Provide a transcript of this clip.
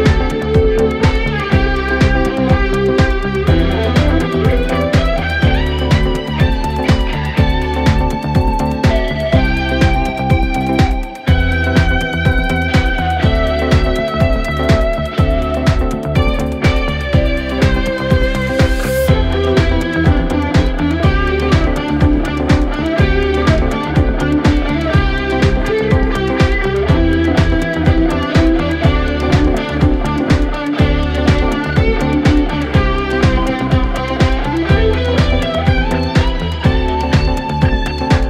(no speech)